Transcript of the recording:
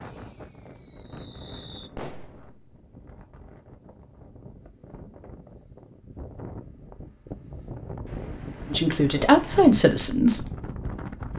Which included outside citizens.